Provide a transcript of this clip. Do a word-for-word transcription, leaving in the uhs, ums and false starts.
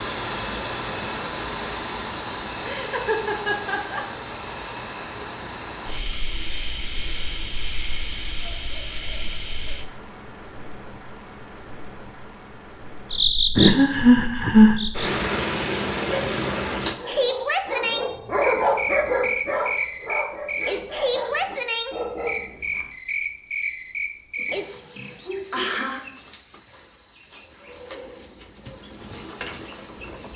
Keep listening. Keep listening. Uh-huh.